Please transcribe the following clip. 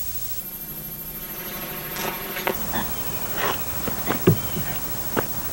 (no speech)